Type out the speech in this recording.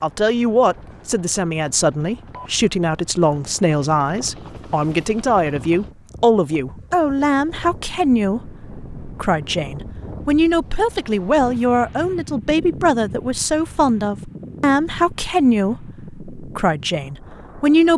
"I'll tell you what," said the Semiad suddenly, shooting out its long snail's eyes. "I'm getting tired of you. All of you." "Oh, Lamb, how can you?" cried Jane, "when you know perfectly well you're our own little baby brother that we're so fond of." "Lamb, how can you?" cried Jane, "when you know